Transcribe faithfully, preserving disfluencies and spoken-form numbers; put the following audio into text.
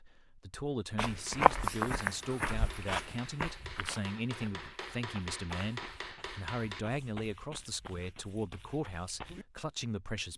The tall attorney seized the bills and stalked out without counting it or saying anything but "Thank you, Mister Man," and hurried diagonally across the square toward the courthouse, clutching the precious